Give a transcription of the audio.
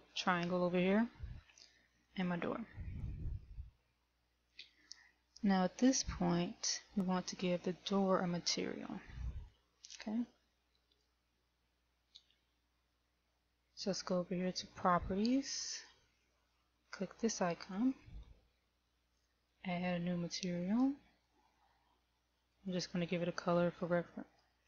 triangle over here and my door. Now at this point we want to give the door a material. Okay, so let's go over here to properties, click this icon, add a new material. I'm just going to give it a color for reference.